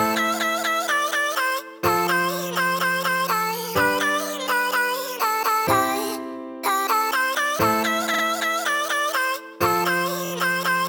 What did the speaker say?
(no speech)